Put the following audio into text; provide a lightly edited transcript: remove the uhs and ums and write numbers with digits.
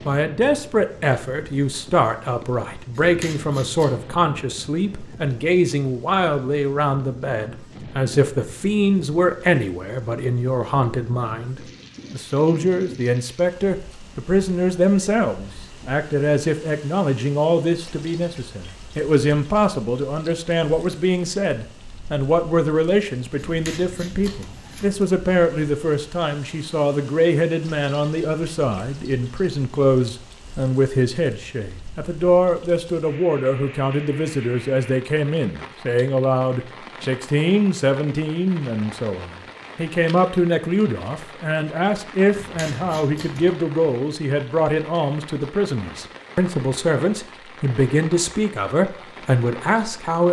By a desperate effort, you start upright, breaking from a sort of conscious sleep and gazing wildly around the bed, as if the fiends were anywhere but in your haunted mind. The soldiers, the inspector, the prisoners themselves acted as if acknowledging all this to be necessary. It was impossible to understand what was being said, and what were the relations between the different people. This was apparently the first time she saw the gray-headed man on the other side, in prison clothes, and with his head shaved. At the door there stood a warder who counted the visitors as they came in, saying aloud, 16, 17, and so on. He came up to Nekhlyudov and asked if and how he could give the rolls he had brought in alms to the prisoners. Principal servants would begin to speak of her, and would ask how